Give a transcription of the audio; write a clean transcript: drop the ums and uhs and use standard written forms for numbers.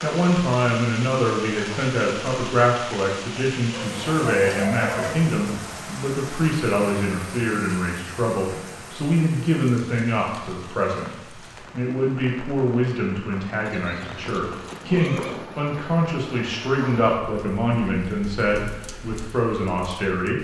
At one time and another, we had sent out topographical expeditions to survey and map the kingdom, but the priests had always interfered and raised trouble, so we had given the thing up for the present. It would be poor wisdom to antagonize the church. King unconsciously straightened up like a monument and said, with frozen austerity,